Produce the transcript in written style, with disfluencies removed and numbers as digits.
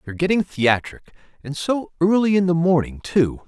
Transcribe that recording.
You're getting theatric, and so early in the morning, too.